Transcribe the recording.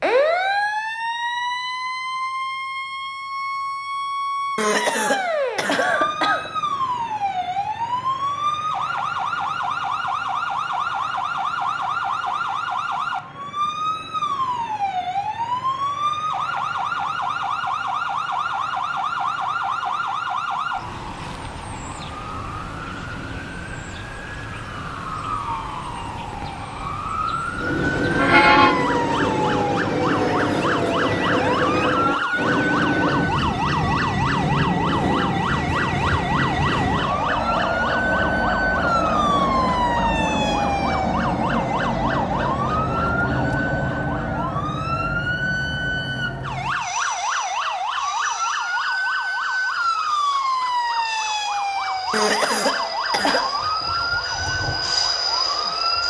(no speech)